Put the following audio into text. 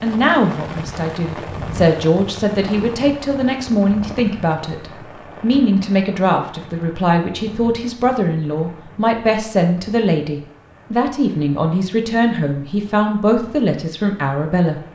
"And now what must I do?" Sir George said that he would take till the next morning to think about it, meaning to make a draft of the reply which he thought his brother in law might best send to the lady. That evening on his return home he found both the letters from Arabella.